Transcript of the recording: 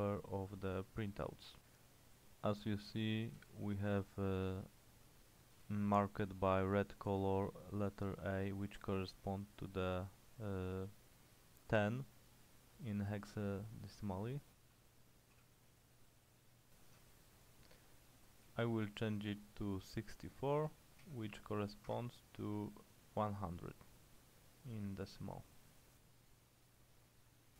of the printouts. As you see, we have marked by red color letter A, which corresponds to the 10 in hexadecimally. I will change it to 64, which corresponds to 100 in decimal.